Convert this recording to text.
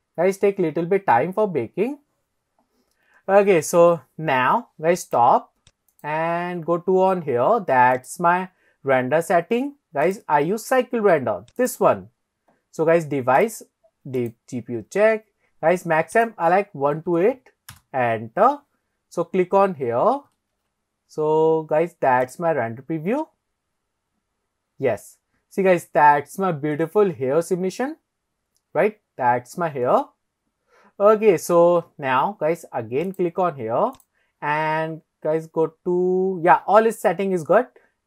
guys take little bit time for baking. Okay, so now guys stop and go to on here. That's my render setting. Guys, I use cycle render, this one. So guys, device, the GPU check. Guys, max amp I like 128, enter. So click on here. So guys, that's my render preview. Yes, see guys, that's my beautiful hair simulation, right? That's my hair. Okay, so now guys, again click on here and guys go to, yeah, all its setting is good.